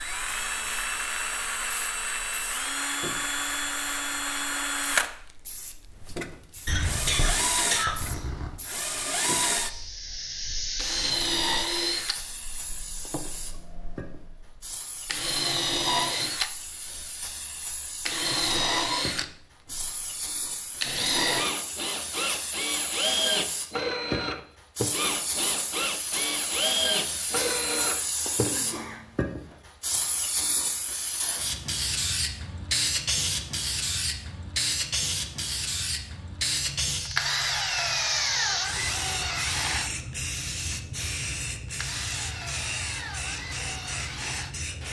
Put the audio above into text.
(no speech)